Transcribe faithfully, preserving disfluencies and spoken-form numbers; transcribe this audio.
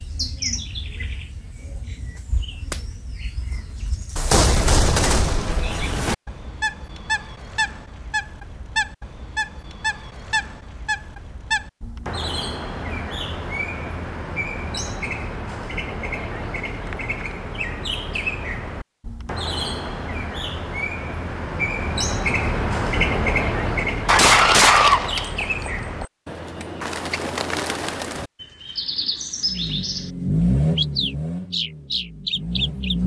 (no speech)